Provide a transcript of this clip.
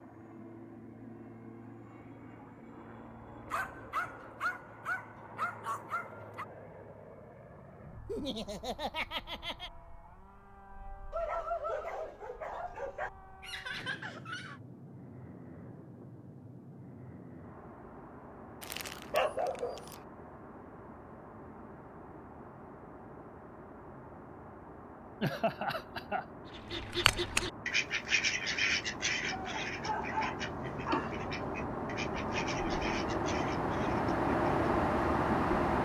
(no speech)